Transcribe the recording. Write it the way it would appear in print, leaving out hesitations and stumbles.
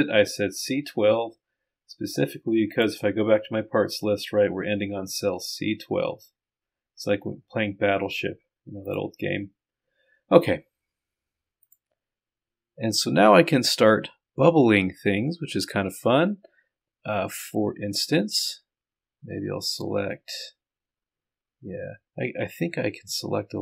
I said C12 specifically because if I go back to my parts list, right, we're ending on cell C12. It's like playing Battleship, you know, that old game. Okay. And so now I can start bubbling things, which is kind of fun. For instance, maybe I'll select, yeah, I think I can select a